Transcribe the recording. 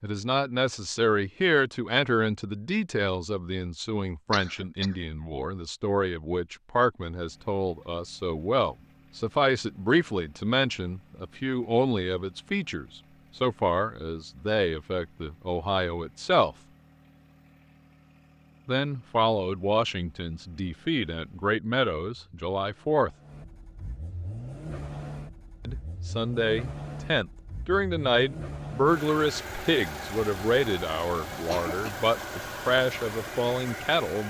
It is not necessary here to enter into the details of the ensuing French and Indian War, the story of which Parkman has told us so well. Suffice it briefly to mention a few only of its features, so far as they affect the Ohio itself. Then followed Washington's defeat at Great Meadows, July 4th. Sunday, 10th. During the night, burglarious pigs would have raided our larder, but the crash of a falling kettle